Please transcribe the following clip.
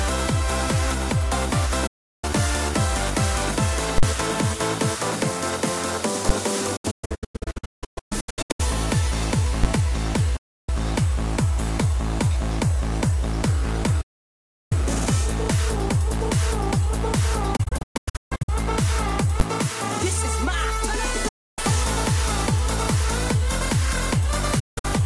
(no speech)